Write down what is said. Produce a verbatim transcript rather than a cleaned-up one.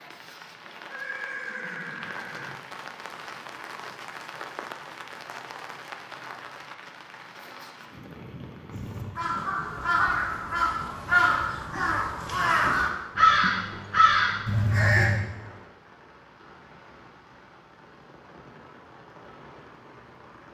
(no speech)